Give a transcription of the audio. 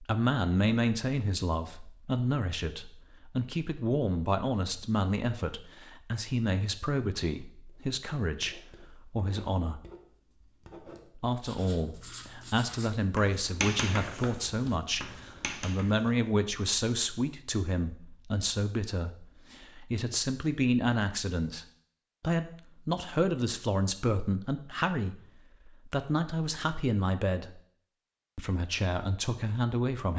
A man may maintain his love, and nourish it, and keep it warm by honest manly effort, as he may his probity, his courage, or his honour. After all, as to that embrace of which he had thought so much, and the memory of which was so sweet to him, and so bitter, it had simply been an accident. I had not heard of this Florence Burton, and Harry. That night I was happy in my bed. From her chair and took her hand away from